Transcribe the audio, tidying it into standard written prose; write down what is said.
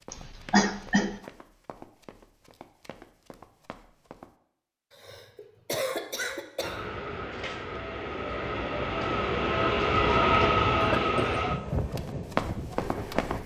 (no speech)